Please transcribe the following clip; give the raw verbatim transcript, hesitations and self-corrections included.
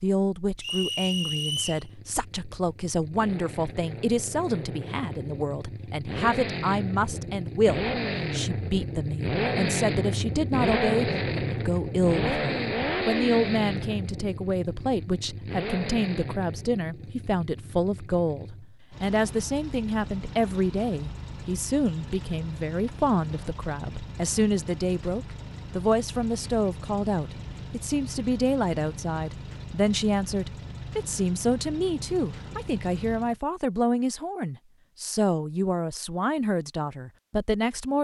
The old witch grew angry and said, "Such a cloak is a wonderful thing. It is seldom to be had in the world, and have it I must and will." She beat the maid, and said that if she did not obey, it would go ill with her. When the old man came to take away the plate which had contained the crab's dinner, he found it full of gold. And as the same thing happened every day, he soon became very fond of the crab. As soon as the day broke, the voice from the stove called out, "It seems to be daylight outside." Then she answered, "It seems so to me, too. I think I hear my father blowing his horn." "So you are a swineherd's daughter." But the next morning